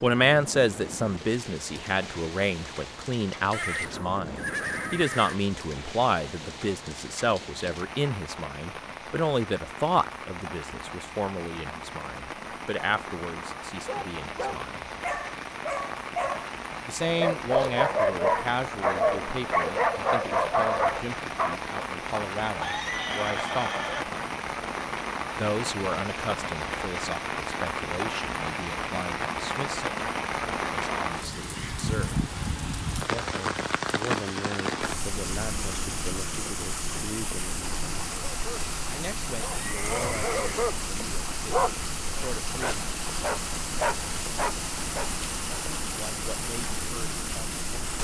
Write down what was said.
When a man says that some business he had to arrange went clean out of his mind, he does not mean to imply that the business itself was ever in his mind, but only that a thought of the business was formerly in his mind, but afterwards ceased to be in his mind. The same long afterward casually or paper, I think it was called the Jim Street out in Colorado, where I stopped. Those who are unaccustomed to philosophical speculation may be inclined to dismiss it as honestly absurd. I next went to the Aurora, sort of threat. Like what may be heard